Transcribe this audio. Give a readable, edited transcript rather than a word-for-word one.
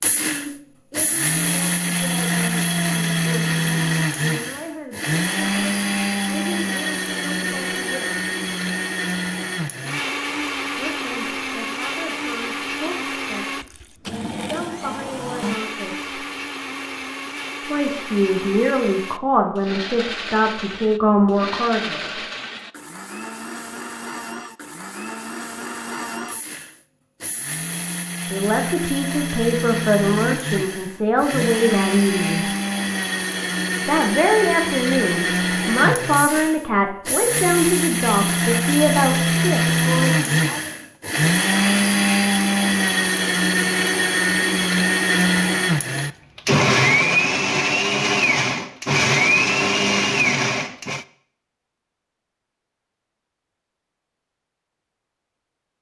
He was nearly caught when the ship stopped to take on more cargo. They left a piece of paper for the merchant and sailed away that evening. That very afternoon, my father and the cat went down to the docks to see about ships.